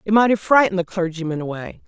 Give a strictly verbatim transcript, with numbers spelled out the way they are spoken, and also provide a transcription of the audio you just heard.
It might have frightened the clergyman away.